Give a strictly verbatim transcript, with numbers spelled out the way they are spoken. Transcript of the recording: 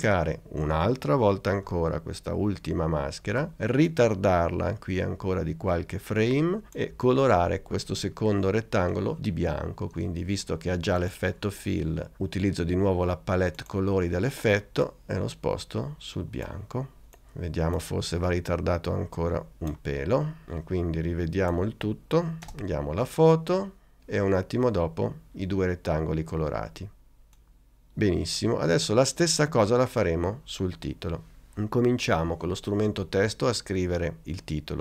applicare un'altra volta ancora questa ultima maschera, ritardarla qui ancora di qualche frame e colorare questo secondo rettangolo di bianco. Quindi, visto che ha già l'effetto fill, utilizzo di nuovo la palette colori dell'effetto e lo sposto sul bianco. Vediamo, forse va ritardato ancora un pelo, e quindi rivediamo il tutto, vediamo la foto e un attimo dopo i due rettangoli colorati. Benissimo, adesso la stessa cosa la faremo sul titolo. Incominciamo con lo strumento testo a scrivere il titolo.